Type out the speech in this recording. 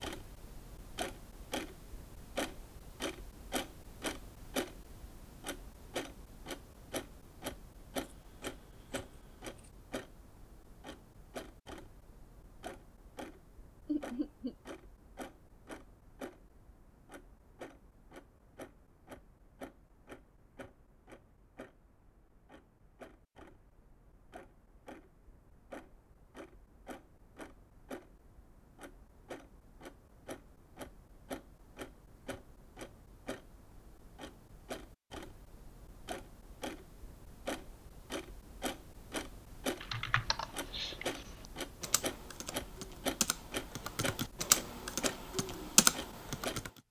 (no speech)